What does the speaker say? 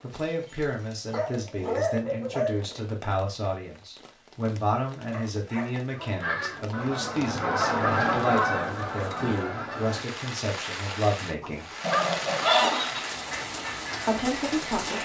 The play of Pyramus and Thisbe is then introduced to the palace audience, when Bottom and his Athenian mechanics amuse Theseus and Hippolyta with their crude, rustic conception of love-making. Content of the topic